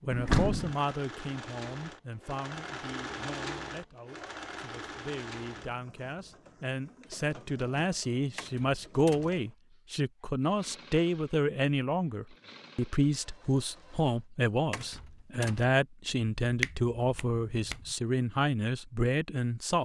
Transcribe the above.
When her foster mother came home and found the home let out, she was very downcast and said to the lassie she must go away. She could not stay with her any longer. The priest whose home it was, and that she intended to offer His Serene Highness bread and salt.